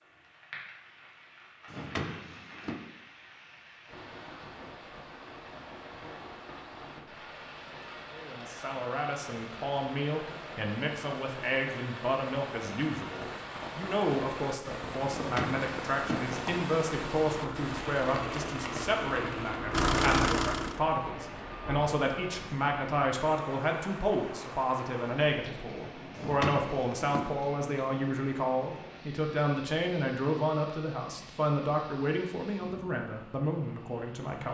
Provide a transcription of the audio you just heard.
Saleratus and cornmeal and mix them with eggs and buttermilk as usual. You know, of course, that the force of magnetic attraction is inversely proportional to the square of the distance separating the magnet and the attracted particles, and also that each magnetized particle had two poles, a positive and a negative pole, or a north pole and a south pole, as they are usually called. He took down the chain, and I drove on up to the house to find the doctor waiting for me on the veranda, the moon, according to my calculations.